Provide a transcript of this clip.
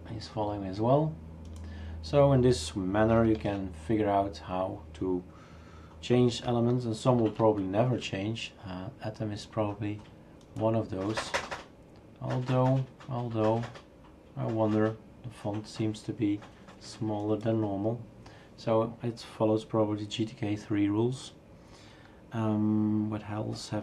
is following as well. So in this manner you can figure out how to change elements, and some will probably never change. Atom is probably one of those, although I wonder, the font seems to be smaller than normal, so it follows probably GTK3 rules. What else have